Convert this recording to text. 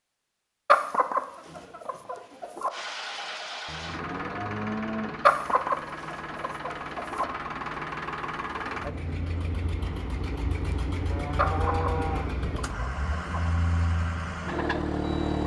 (no speech)